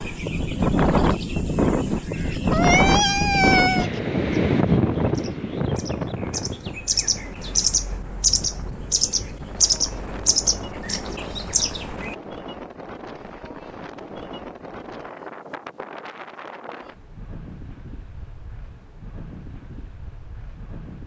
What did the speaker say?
(no speech)